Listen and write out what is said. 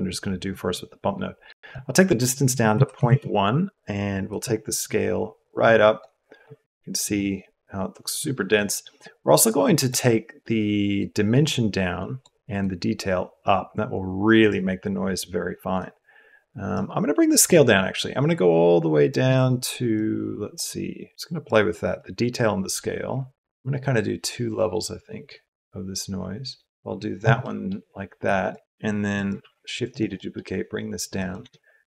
I'm just going to do first with the bump node. I'll take the distance down to 0.1 and we'll take the scale right up. You can see how it looks super dense. We're also going to take the dimension down and the detail up. That will really make the noise very fine. I'm going to bring the scale down actually. I'm going to go all the way down to, let's see, just going to play with that, the detail and the scale. I'm going to kind of do 2 levels, I think, of this noise. I'll do that one like that, and then Shift D to duplicate, bring this down.